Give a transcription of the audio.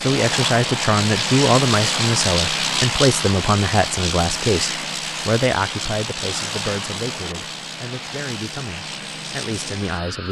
So we exercised the charm that drew all the mice from the cellar and placed them upon the hats in a glass case, where they occupied the places the birds had vacated, and looked very becoming, at least in the eyes of the